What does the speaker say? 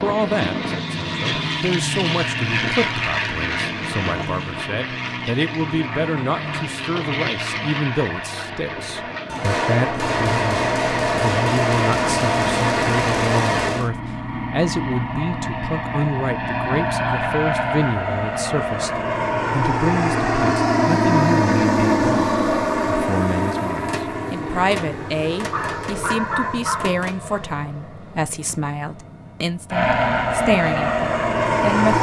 For all that, said Sancho, there is so much to be clipped about the rice. So my barber said that it will be better not to stir the rice, even though it sticks. But that variety will not suffer so great a blow on earth as it would be to pluck unripe the grapes of the fairest vineyard on its surface, and to bring this to pass, nothing new may be done before men's minds. In private, he seemed to be sparing for time, as he smiled, instant, staring at them, then